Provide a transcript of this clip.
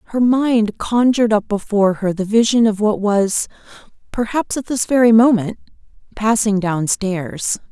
Her mind conjured up before her the vision of what was, perhaps at this very moment, passing downstairs.